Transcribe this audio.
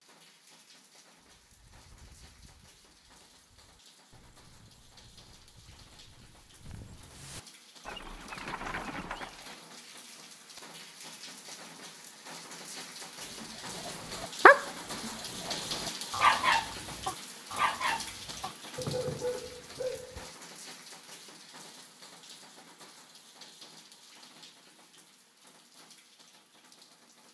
(no speech)